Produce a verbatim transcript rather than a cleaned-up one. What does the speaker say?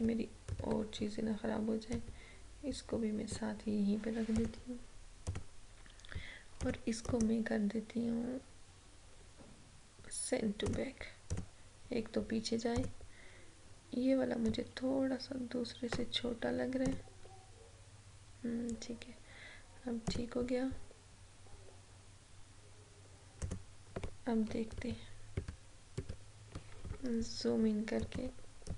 मेरी और चीज़ें ना ख़राब हो जाए। इसको भी मैं साथ ही यहीं पे रख देती हूँ और इसको मैं कर देती हूँ सेंड टू बैक। एक तो पीछे जाए, ये वाला मुझे थोड़ा सा दूसरे से छोटा लग रहा है। ठीक है, अब ठीक हो गया। अब देखते हैं, जूम इन करके